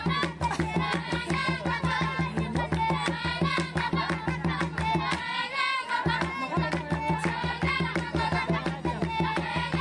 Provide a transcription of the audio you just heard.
(no speech)